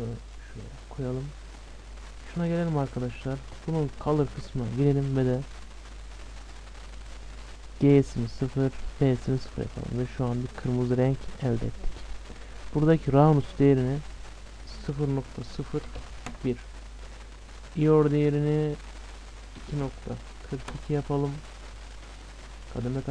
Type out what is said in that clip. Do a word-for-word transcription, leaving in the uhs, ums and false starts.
Şöyle koyalım. Şuna gelelim arkadaşlar. Bunun color kısmına gelelim ve de G'sini sıfır, B'sini sıfır yapalım ve şu an bir kırmızı renk elde ettik. Buradaki roundness değerini sıfır nokta sıfır bir, Eor değerini iki nokta kırk iki yapalım. Kademe